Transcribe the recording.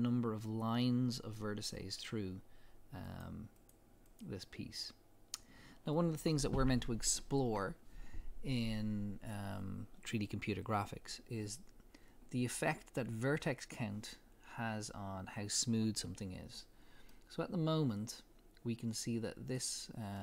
number of lines of vertices through this piece. Now, one of the things that we're meant to explore in 3D computer graphics is the effect that vertex count has on how smooth something is. So at the moment we can see that this